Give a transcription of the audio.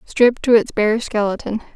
stripped to its bare skeleton.